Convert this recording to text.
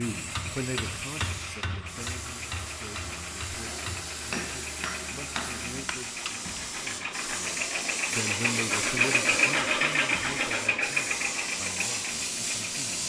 When they were conscious of the things then when they were committed to understanding